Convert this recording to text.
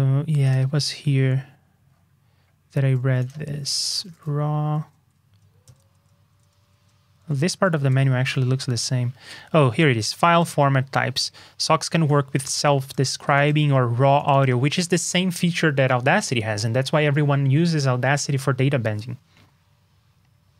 So yeah, it was here that I read this. Raw. This part of the menu actually looks the same. Oh, here it is. File format types. Sox can work with self-describing or raw audio, which is the same feature that Audacity has, and that's why everyone uses Audacity for data bending.